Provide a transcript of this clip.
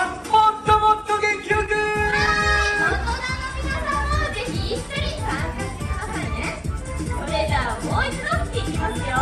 (no speech)